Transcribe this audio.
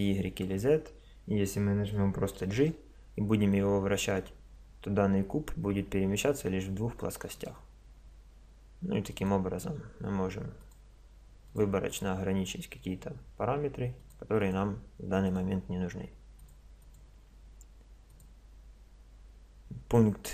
Y или Z. И если мы нажмем просто G и будем его вращать, то данный куб будет перемещаться лишь в двух плоскостях. Ну и таким образом мы можем выборочно ограничить какие-то параметры, которые нам в данный момент не нужны. Пункт